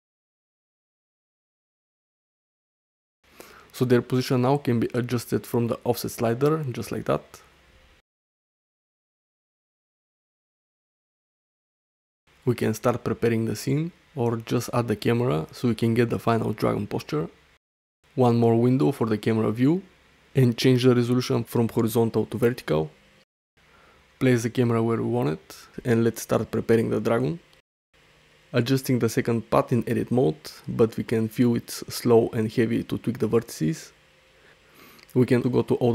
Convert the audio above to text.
So their position now can be adjusted from the offset slider, just like that. We can start preparing the scene, or just add the camera so we can get the final dragon posture. One more window for the camera view, and change the resolution from horizontal to vertical. Place the camera where we want it, and let's start preparing the dragon. Adjusting the second path in edit mode, but we can view it's slow and heavy to tweak the vertices. We can go to auto